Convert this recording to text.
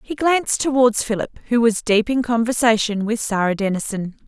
He glanced towards Philip, who was deep in conversation with Sarah Dennison.